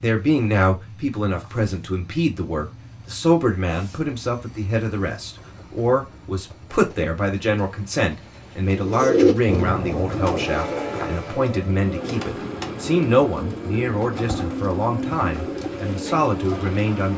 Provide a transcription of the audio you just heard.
There being now people enough present to impede the work, the sobered man put himself at the head of the rest, or was put there by the general consent, and made a large ring round the old hell shaft, and appointed men to keep it. Seen no one, near or distant, for a long time, and the solitude remained unbroken.